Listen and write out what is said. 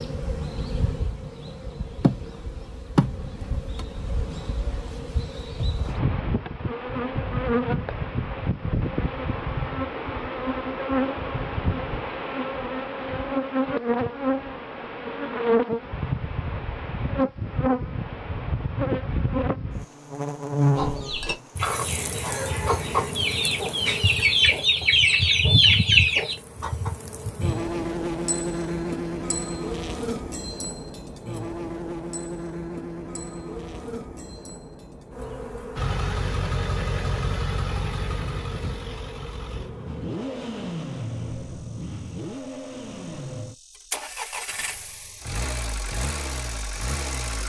(no speech)